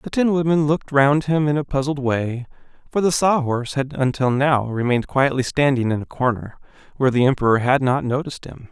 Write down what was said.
The Tin Woodman looked round him in a puzzled way, for the Sawhorse had until now remained quietly standing in a corner, where the Emperor had not noticed him.